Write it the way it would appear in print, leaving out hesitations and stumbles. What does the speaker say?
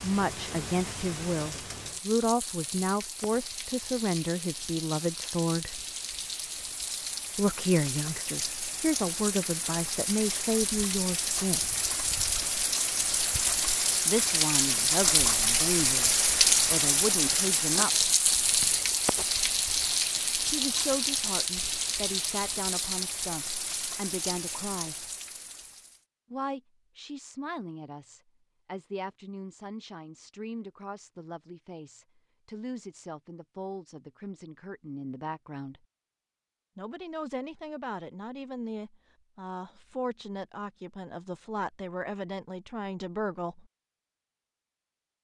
Much against his will, Rudolph was now forced to surrender his beloved sword. "Look here, youngsters. Here's a word of advice that may save you your skin. This one is ugly and dangerous, or they wouldn't cage him up." He was so disheartened that he sat down upon a stump and began to cry. "Why, she's smiling at us," as the afternoon sunshine streamed across the lovely face, to lose itself in the folds of the crimson curtain in the background. "Nobody knows anything about it, not even the fortunate occupant of the flat they were evidently trying to burgle."